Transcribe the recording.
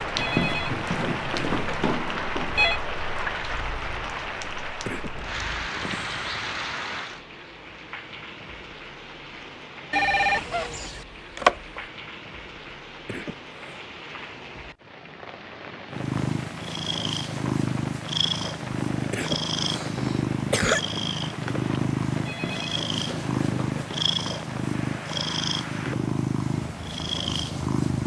(no speech)